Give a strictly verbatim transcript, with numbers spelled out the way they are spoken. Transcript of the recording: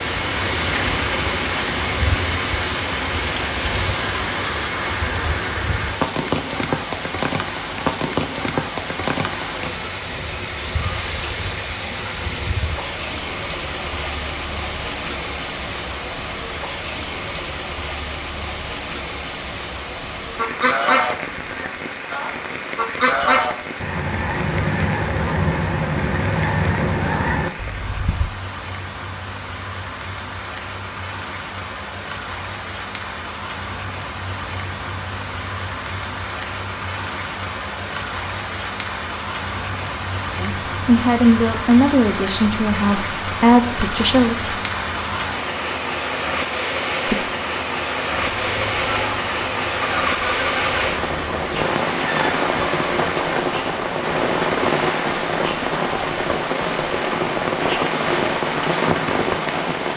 We hadn't built another addition to our house, as the picture shows. It's